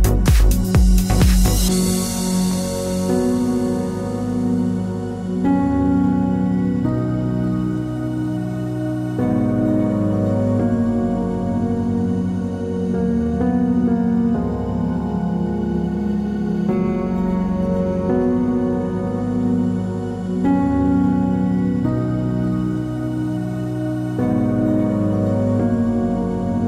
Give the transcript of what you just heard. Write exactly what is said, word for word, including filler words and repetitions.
(no speech)